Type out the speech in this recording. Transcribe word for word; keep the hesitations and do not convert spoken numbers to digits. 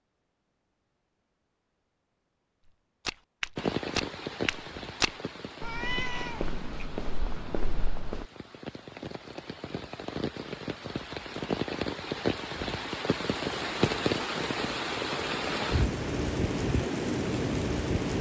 (no speech)